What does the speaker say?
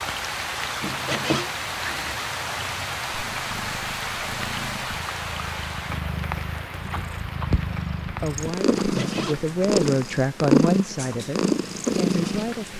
A wide beach with a railroad track on one side of it and a bridle